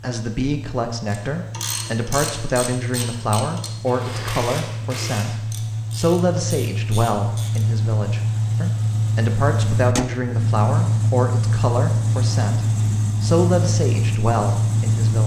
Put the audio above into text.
As the bee collects nectar and departs without injuring the flower, or its color or scent, so let a sage dwell in his village, and departs without injuring the flower, or its color or scent, so let a sage dwell in his village.